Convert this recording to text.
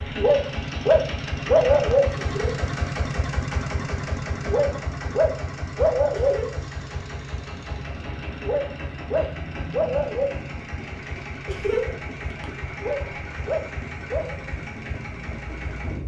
(no speech)